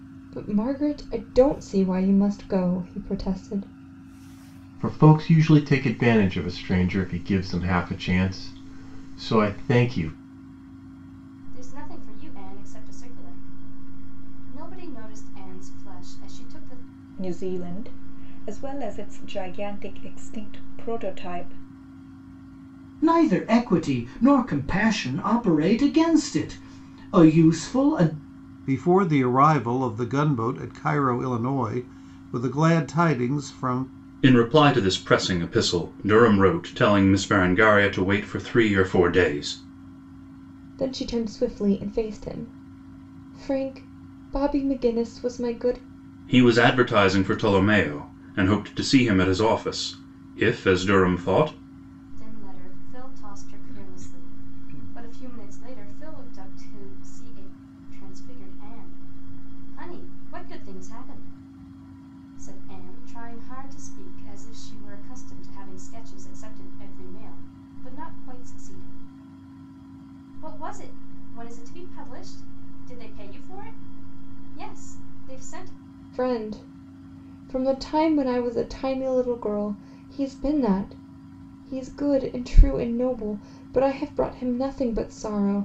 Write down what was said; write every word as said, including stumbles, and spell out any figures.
"But, Margaret, I don't see why you must go," he protested. "For folks usually take advantage of a stranger if he gives them half a chance. So I thank you." "There's nothing for you, Anne, except a circular." Nobody noticed Anne's flush as she took the New Zealand, as well as its gigantic extinct prototype. "Neither equity nor compassion operate against it. A useful and..." Before the arrival of the gunboat at Cairo, Illinois, with the glad tidings from... In reply to this pressing epistle, Durham wrote, telling Miss Berengaria to wait for three or four days. Then she turned swiftly and faced him. "Frank, Bobby McGinnis was my good..." He was advertising for Tolomeo, and hoped to see him at his office, if, as Durham thought... Thin letter, Phil tossed her carelessly, but a few minutes later Phil looked up to see a transfigured Anne. "Honey, what good things happened?" said Anne, trying hard to speak as if she were accustomed to having sketches accepted every mail, but not quite succeeding. "What was it? When is it to be published? Did they pay you for it?" "Yes, they've sent..." "Friend. From the time when I was a tiny little girl, he has been that. He is good and true and noble, but I have brought him nothing but sorrow.